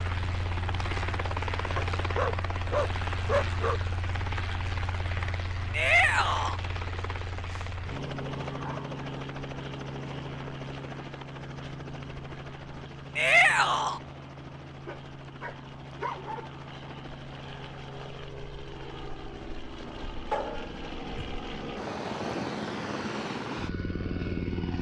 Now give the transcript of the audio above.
(no speech)